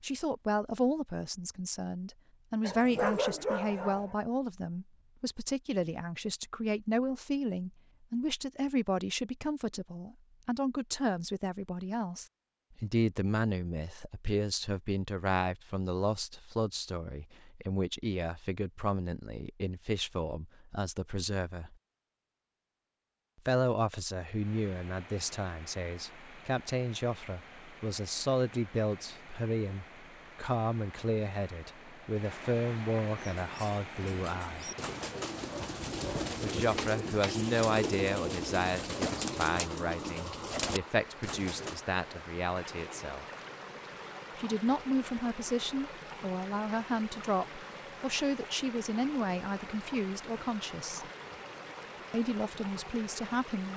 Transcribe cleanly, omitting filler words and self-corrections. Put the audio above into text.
She thought well of all the persons concerned, and was very anxious to behave well by all of them, was particularly anxious to create no ill feeling, and wished that everybody should be comfortable and on good terms with everybody else. Indeed, the Manu myth appears to have been derived from the lost flood story, in which Ea figured prominently in fish form as the preserver. Fellow officer who knew him at this time says, Captain Joffre was a solidly built Hurrian, calm and clear-headed, with a firm walk and a hard blue eye. With Joffre, who has no idea or desire to give his fine writing, the effect produced is that of reality itself. She did not move from her position, or allow her hand to drop, or show that she was in any way either confused or conscious. Lady Lufton was pleased to have him